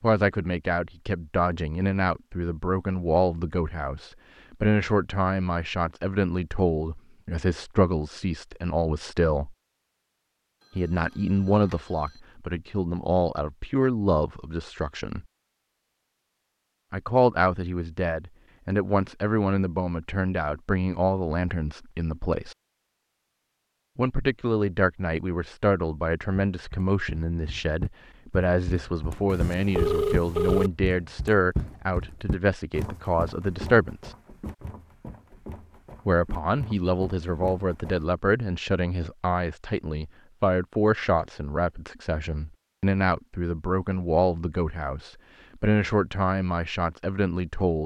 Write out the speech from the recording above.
Far as I could make out, he kept dodging in and out through the broken wall of the goat-house, but in a short time my shots evidently told, as his struggles ceased and all was still. He had not eaten one of the flock, but had killed them all out of pure love of destruction. I called out that he was dead, and at once everyone in the boma turned out, bringing all the lanterns in the place. One particularly dark night we were startled by a tremendous commotion in this shed, but as this was before the man-eaters were killed, no one dared stir out to investigate the cause of the disturbance. Whereupon he leveled his revolver at the dead leopard, and shutting his eyes tightly, fired 4 shots in rapid succession, in and out through the broken wall of the goat-house, but in a short time my shots evidently told,